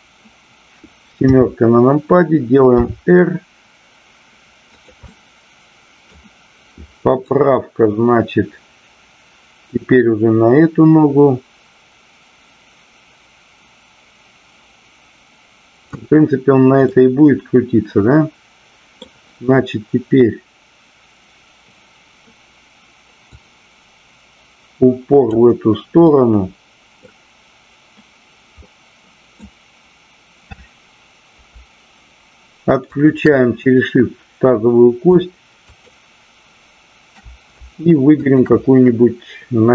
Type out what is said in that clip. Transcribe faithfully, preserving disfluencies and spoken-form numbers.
Семерка на нампаде. Делаем R. Поправка, значит, теперь уже на эту ногу. В принципе, он на это и будет крутиться, да? Значит, теперь упор в эту сторону. Отключаем через Shift тазовую кость и выберем какую-нибудь